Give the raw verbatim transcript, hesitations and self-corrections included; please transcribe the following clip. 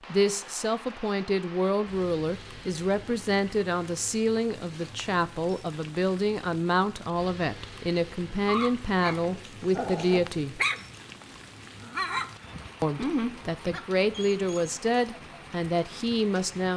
This self-appointed world ruler is represented on the ceiling of the chapel of a building on Mount Olivet in a companion panel with the deity. Mm-hmm. That the great leader was dead and that he must now